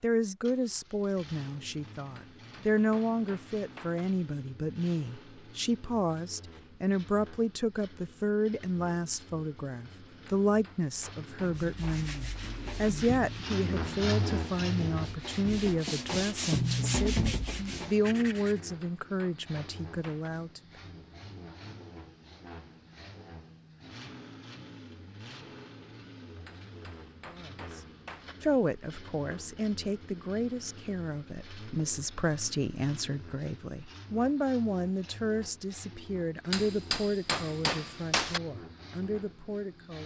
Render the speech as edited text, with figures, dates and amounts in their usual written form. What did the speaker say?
They're as good as spoiled now, she thought. They're no longer fit for anybody but me. She paused and abruptly took up the third and last photograph, the likeness of Herbert Linley. As yet, he had failed to find the opportunity of addressing to Sidney the only words of encouragement he could allow to "Show it, of course, and take the greatest care of it," Mrs. Presty answered gravely. One by one the tourists disappeared under the portico of the front door.